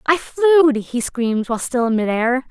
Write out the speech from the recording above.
"I flew!" he screamed while still in midair.